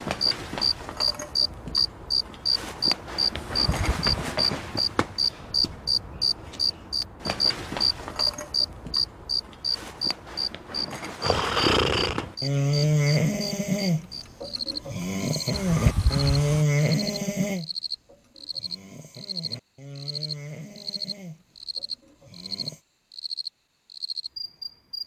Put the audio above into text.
(no speech)